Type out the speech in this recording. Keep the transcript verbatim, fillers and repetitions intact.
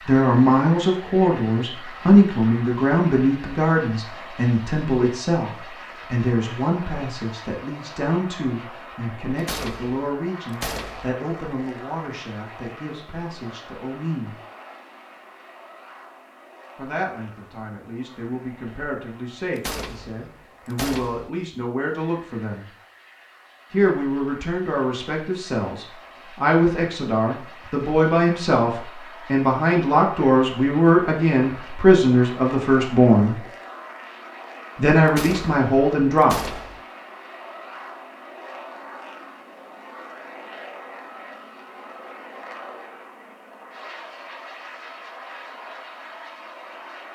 There are miles of corridors honeycombing the ground beneath the gardens and the temple itself, and there's one passage that leads down to and connects with the lower regions that open on the water shaft that gives passage to Olim. For that length of time at least, they will be comparatively safe, he said, and we will at least know where to look for them. Here we will return to our respective cells, I with Exodar, the boy by himself, and behind locked doors we were again prisoners of the firstborn. Then I released my hold and dropped.